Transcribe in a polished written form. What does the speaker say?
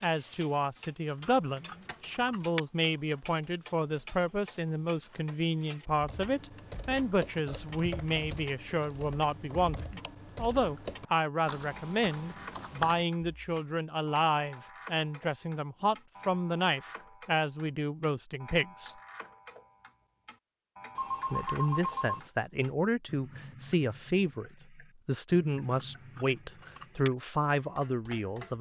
As to our city of Dublin, shambles may be appointed for this purpose in the most convenient parts of it, and butchers we may be assured will not be wanting, although I rather recommend buying the children alive and dressing them hot from the knife, as we do roasting pigs. In this sense, that in order to see a favorite, the student must wait through 5 other reels of